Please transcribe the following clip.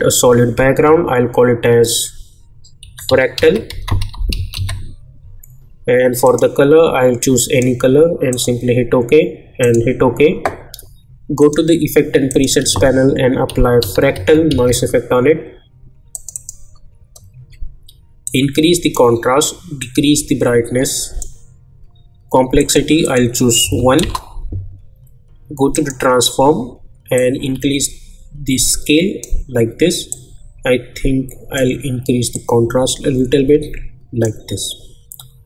a solid background. I'll call it as fractal, and for the color I'll choose any color and simply hit OK and hit OK. Go to the effect and presets panel and apply fractal noise effect on it. Increase the contrast, decrease the brightness, complexity I'll choose 1. Go to the transform and increase the scale like this. I think I'll increase the contrast a little bit like this.